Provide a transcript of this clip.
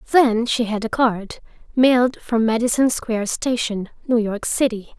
Then she had a card, mailed from Madison Square Station, New York City.